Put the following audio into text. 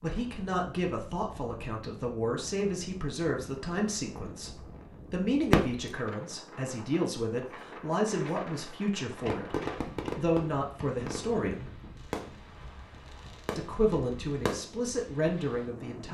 But he cannot give a thoughtful account of the war save as he preserves the time sequence. The meaning of each occurrence, as he deals with it, lies in what was future for it, though not for the historian. It's equivalent to an explicit rendering of the entire